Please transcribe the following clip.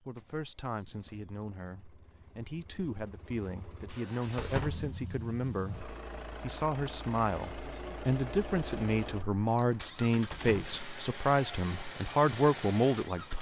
for the first time since he had known her, and he too had the feeling that he had known her ever since he could remember. He saw her smile, and the difference it made to her marred, stained face surprised him, and hard work will mold it like